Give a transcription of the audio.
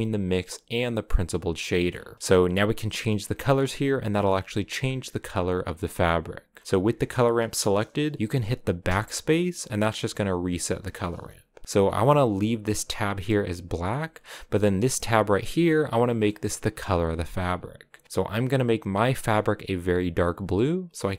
the mix and the principled shader. So now we can change the colors here, and that'll actually change the color of the fabric. So with the color ramp selected, you can hit the backspace, and that's just going to reset the color ramp. So I want to leave this tab here as black, but then this tab right here, I want to make this the color of the fabric. So I'm going to make my fabric a very dark blue, so I